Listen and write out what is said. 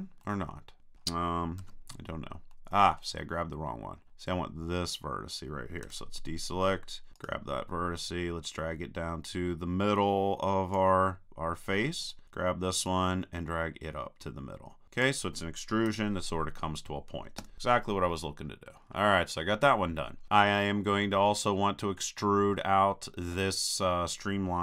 or not? I don't know. See, I grabbed the wrong one. See, I want this vertice right here. So let's deselect, grab that vertice. Let's drag it down to the middle of our face. Grab this one and drag it up to the middle. Okay, so it's an extrusion that sort of comes to a point. Exactly what I was looking to do. All right, so I got that one done. I am going to also want to extrude out this streamline